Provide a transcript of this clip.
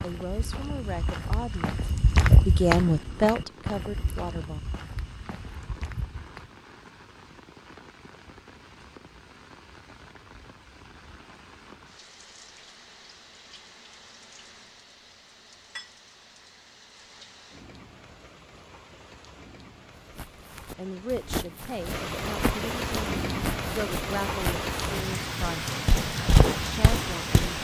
arose from a wreck of oddments began with felt-covered water bottles. And Rich should pay for not putting it on, so would grapple with serious crisis. Chance